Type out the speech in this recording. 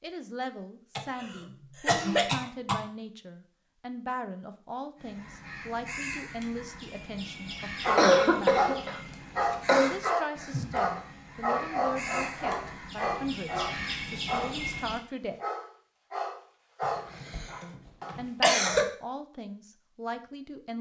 It is level, sandy, poorly planted by nature, and barren of all things likely to enlist the attention of critical man. In this crisis storm, the living birds were kept by hundreds to slowly starve to death, and barren of all things likely to